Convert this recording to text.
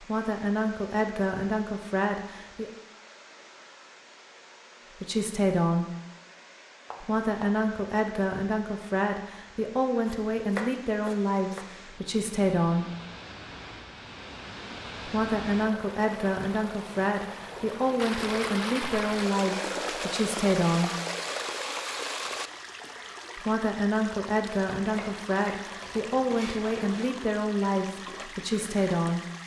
Mother and Uncle Edgar and Uncle Fred. But she stayed on. Mother and Uncle Edgar and Uncle Fred, they all went away and lived their own lives, but she stayed on. Mother and Uncle Edgar and Uncle Fred, they all went away and lived their own lives, but she stayed on. Mother and Uncle Edgar and Uncle Fred, they all went away and lived their own lives, but she stayed on.